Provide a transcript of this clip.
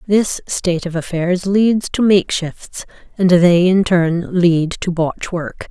This state of affairs leads to makeshifts, and they in turn lead to botch work.